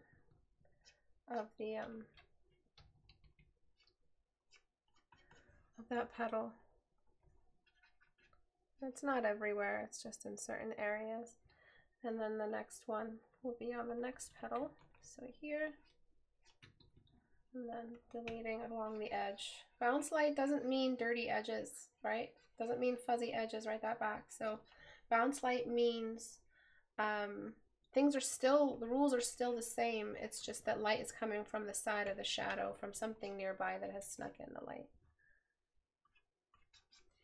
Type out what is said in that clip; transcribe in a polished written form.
of that petal. It's not everywhere, it's just in certain areas. And then the next one will be on the next petal, so here, and then deleting along the edge. Bounce light doesn't mean dirty edges, right? Doesn't mean fuzzy edges right that back. So bounce light means things are still, the rules are still the same. It's just that light is coming from the side of the shadow, from something nearby that has snuck in the light.